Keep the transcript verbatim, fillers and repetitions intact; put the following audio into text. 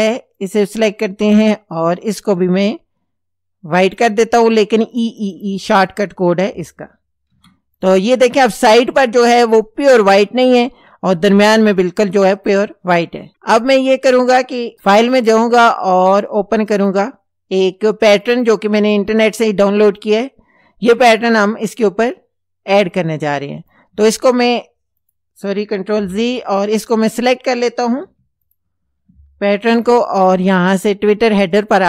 इसे सिलेक्ट करते हैं और इसको भी मैं वाइट कर देता हूँ, लेकिन ई ई ई शॉर्टकट कोड है इसका। तो ये देखें अब साइड पर जो है वो प्योर वाइट नहीं है और दरमियान में बिल्कुल जो है प्योर वाइट है। अब मैं ये करूंगा कि फाइल में जाऊंगा और ओपन करूंगा एक पैटर्न जो कि मैंने इंटरनेट से ही डाउनलोड किया है। ये पैटर्न हम इसके ऊपर ऐड करने जा रहे हैं। तो इसको मैं सॉरी कंट्रोल जी और इसको मैं सिलेक्ट कर लेता हूं पैटर्न को और यहां से ट्विटर हेडर पर